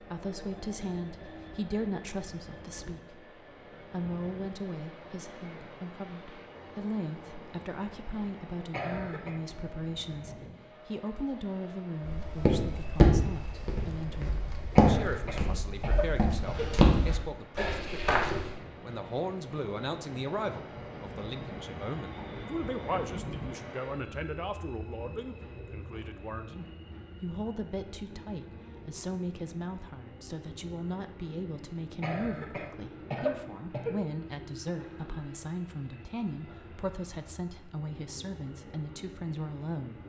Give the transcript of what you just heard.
Athos waved his hand. He dared not trust himself to speak, and Raoul went away, his head uncovered. At length, after occupying about an hour in these preparations, he opened the door of the room which the Vicomte slept, and entered. The Sheriff was fussily preparing himself to escort the prince to the castle, when the horns blew, announcing the arrival of the Lincolnshire bowmen. "It will be wisest that you should go unattended after all, lordling," concluded Warrenton. "You hold the bit too tight, and so make his mouth hard, so that you will not be able to make him move quickly." Therefore, when, at dessert, upon a sign from D'Artagnan, Porthos had sent away his servants, and the two friends were alone,